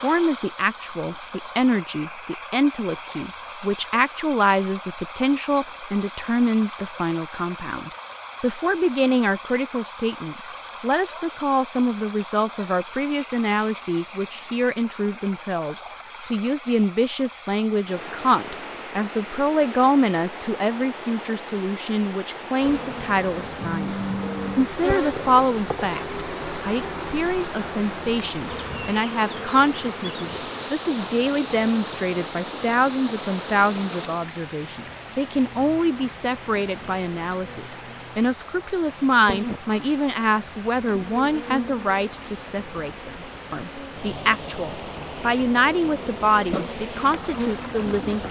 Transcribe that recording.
Form is the actual, the energy, the entelechy, which actualizes the potential and determines the final compound. Before beginning our critical statement, let us recall some of the results of our previous analyses which here intrude themselves, to use the ambitious language of Kant, as the prolegomena to every future solution which claims the title of science. Consider the following fact. I experience a sensation, and I have consciousness of it. This is daily demonstrated by thousands upon thousands of observations. They can only be separated by analysis, and a scrupulous mind might even ask whether one has the right to separate them. The actual. By uniting with the body, it constitutes the living